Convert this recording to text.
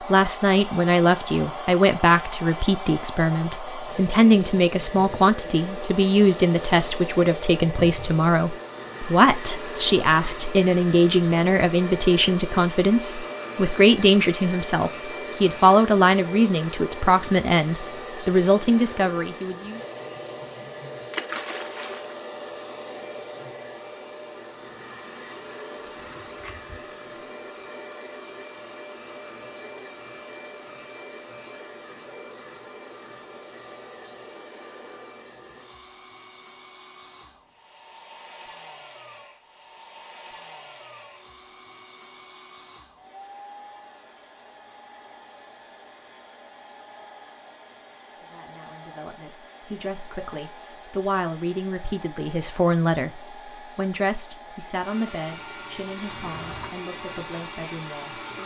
Last night, when I left you, I went back to repeat the experiment, intending to make a small quantity to be used in the test which would have taken place tomorrow. "What?" she asked in an engaging manner of invitation to confidence. With great danger to himself, he had followed a line of reasoning to its proximate end. The resulting discovery he would use. He dressed quickly, the while reading repeatedly his foreign letter. When dressed, he sat on the bed, chin in his palms, and looked at the blank bedroom wall.